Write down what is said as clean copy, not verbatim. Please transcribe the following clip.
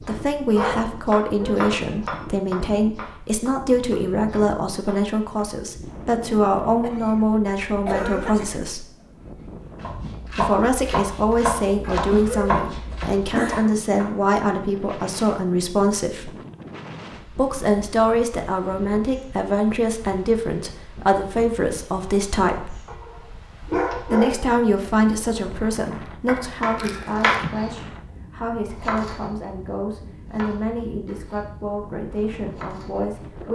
The thing we have called intuition, they maintain, is not due to irregular or supernatural causes, but to our own normal natural mental processes. The thoracic is always saying or doing something, and can't understand why other people are so unresponsive. Books and stories that are romantic, adventurous, and different are the favorites of this type. The next time you find such a person, note how his eyes flash, how his color comes and goes, and the many indescribable gradation of voice